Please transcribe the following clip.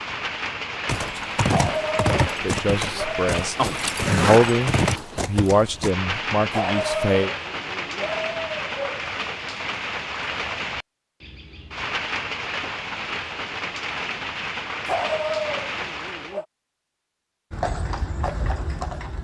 The judge's breast. And holding, he watched them, marking each fate.